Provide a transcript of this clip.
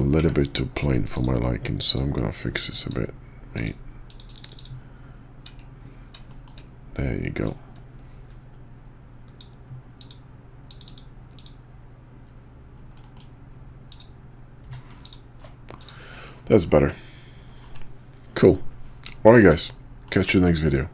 A little bit too plain for my liking, so I'm gonna fix this a bit. Right. There you go. That's better. Cool. Alright guys, catch you next video.